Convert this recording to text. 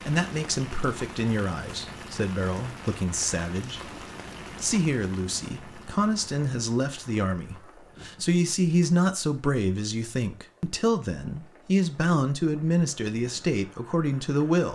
And that makes him perfect in your eyes, said Beryl, looking savage. See here, Lucy, Coniston has left the army. So you see he's not so brave as you think. Until then, he is bound to administer the estate according to the will.